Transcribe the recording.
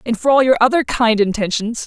And for all your other kind intentions,